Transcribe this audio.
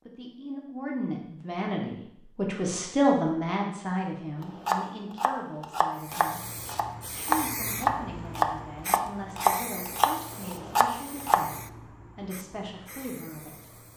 But the inordinate vanity, which was still the mad side of him, and the incurable side of him, kept from opening her little bag unless the widow first made a special request and a special favor of it.